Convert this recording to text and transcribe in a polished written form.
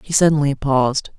He suddenly paused.